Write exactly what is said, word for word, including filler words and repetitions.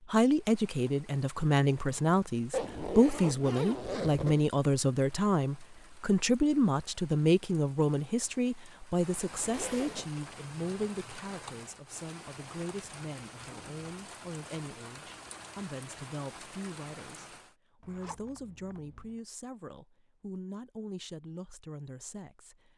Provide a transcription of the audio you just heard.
Highly educated and of commanding personalities, both these women, like many others of their time, contributed much to the making of Roman history by the success they achieved in molding the characters of some of the greatest men of their own or of any age, and thence developed few writers, whereas those of Germany produced several who not only shed luster on their sex,